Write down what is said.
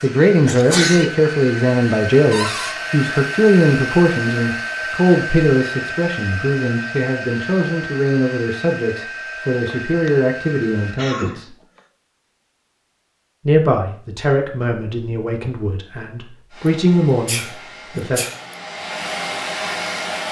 The gratings are every day carefully examined by jailers, whose Herculean proportions and cold, pitiless expression proven to have been chosen to reign over their subjects for their superior activity and intelligence. Nearby, the Terek murmured in the awakened wood, and, greeting the morning, the